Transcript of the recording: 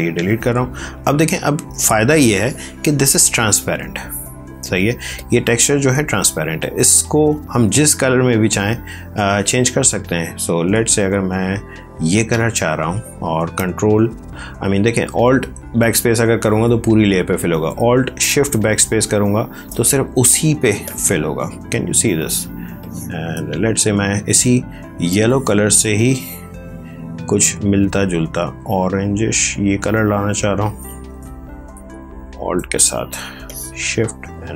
ये डिलीट कर रहा हूँ। अब देखें, अब फ़ायदा ये है कि दिस इज़ ट्रांसपेरेंट, सही है, ये टेक्सचर जो है ट्रांसपेरेंट है, इसको हम जिस कलर में भी चाहें चेंज कर सकते हैं। सो लेट्स से अगर मैं ये कलर चाह रहा हूँ और देखें ऑल्ट बैक स्पेस अगर करूँगा तो पूरी लेयर पे फिल होगा, ऑल्ट शिफ्ट बैक स्पेस करूँगा तो सिर्फ उसी पे फिल होगा। Can you see this? And let's say मैं इसी येलो कलर से ही कुछ मिलता जुलता ऑरेंजिश ये कलर लाना चाह रहा हूँ, ऑल्ट के साथ शिफ्ट